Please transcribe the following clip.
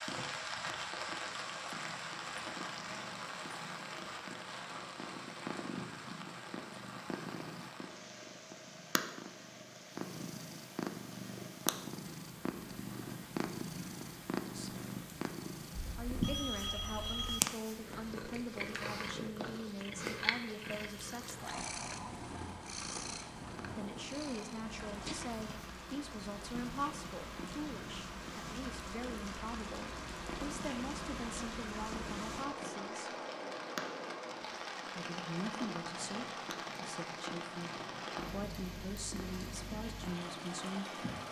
Are you ignorant of how uncontrolled and undependable the average human being is in all the affairs of sex life? Then it surely is natural to say, these results are impossible, foolish, at least very improbable. Hence there must have been something wrong with the hypothesis. I can do nothing but to say, he said cheerfully, quite impersonally as far as June was concerned.